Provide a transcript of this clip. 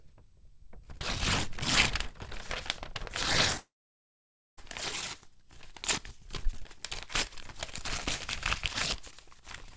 (no speech)